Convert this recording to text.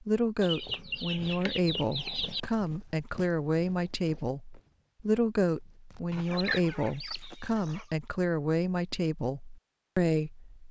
Little goat, when you're able, come and clear away my table. Little goat, when you're able, come and clear away my table. Pray,